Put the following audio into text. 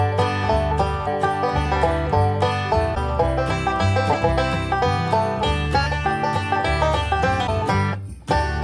(no speech)